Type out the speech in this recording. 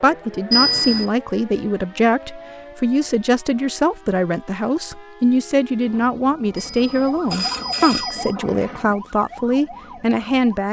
But it did not seem likely that you would object, for you suggested yourself that I rent the house, and you said you did not want me to stay here alone." "Trunk," said Julia Cloud thoughtfully, "and a handbag